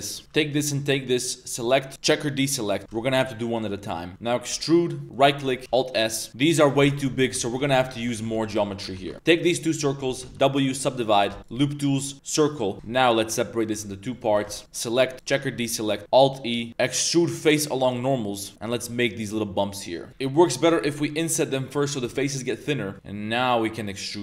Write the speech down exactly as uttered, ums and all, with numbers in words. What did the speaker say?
Take this and take this, select, check or deselect. We're gonna have to do one at a time. Now extrude, right click, Alt S. These are way too big, so we're gonna have to use more geometry here. Take these two circles, W, subdivide, loop tools, circle. Now let's separate this into two parts. Select, check or deselect, Alt E, extrude face along normals, and let's make these little bumps here. It works better if we inset them first so the faces get thinner, and now we can extrude